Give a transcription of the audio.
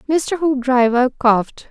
Mr. Hoopdriver coughed.